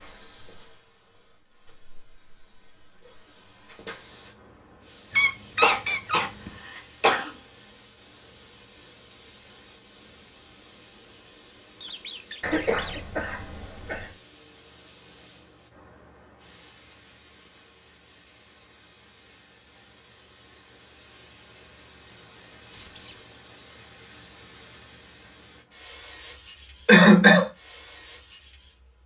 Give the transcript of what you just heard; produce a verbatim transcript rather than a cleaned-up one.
(no speech)